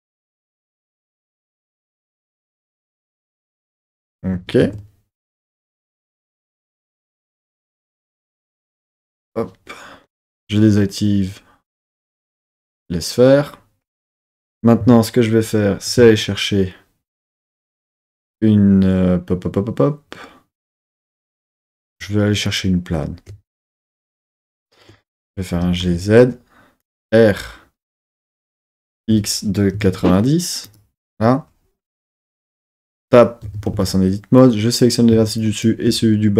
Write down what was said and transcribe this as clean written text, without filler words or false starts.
Ok. Hop. Je désactive les sphères. Maintenant, ce que je vais faire, c'est aller chercher une... Je vais aller chercher une plane. Je vais faire un GZ. R. X de 90. Là. Tape pour passer en edit mode. Je sélectionne les vertices du dessus et celui du bas.